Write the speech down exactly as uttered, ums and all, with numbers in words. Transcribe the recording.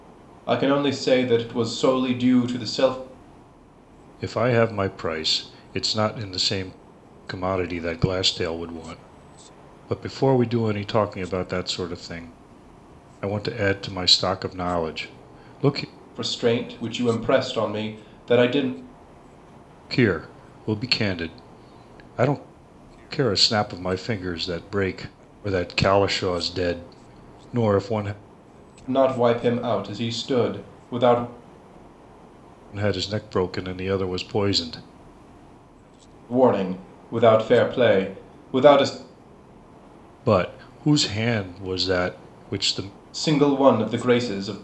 I can only say that it was solely due to the self... If I have my price, it's not in the same commodity that Glassdale would want. But before we do any talking about that sort of thing, I want to add to my stock of knowledge. Look... Restraint, which you impressed on me, that I didn't... Here, we'll be candid. I don't care a snap of my fingers that break, or that Calishaw's dead, nor if one... Not wipe him out as he stood, without... One had his neck broken and the other was poisoned. Warning, without fair play, without a... But whose hand was that which the... Single one of the graces of...